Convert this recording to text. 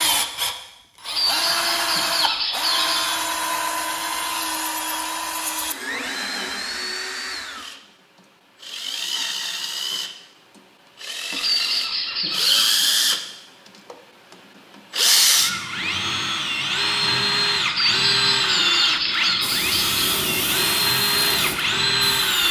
(no speech)